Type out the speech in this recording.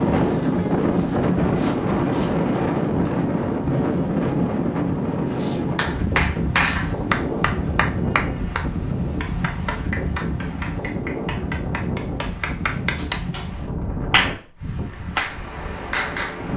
(no speech)